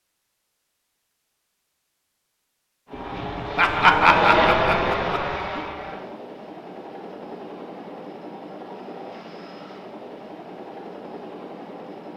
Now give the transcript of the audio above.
(no speech)